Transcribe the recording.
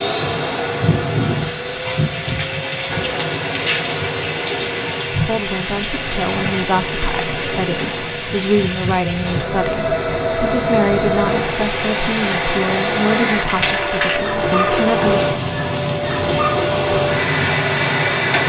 Ted went on tiptoe when he was occupied, that is, his reading or writing in his study. Princess Mary did not express her opinion of Pierre, nor did Natasha speak of him, and you cannot understand